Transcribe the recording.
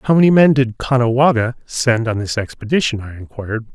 "How many men did Caughnawaga send on this expedition?" I inquired.